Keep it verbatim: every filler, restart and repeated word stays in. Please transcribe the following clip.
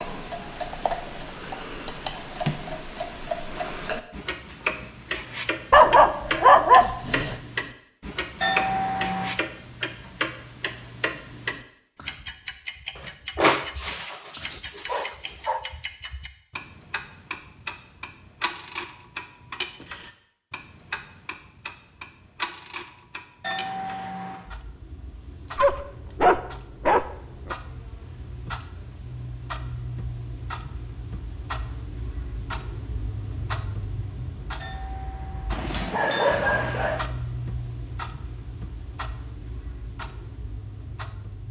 (no speech)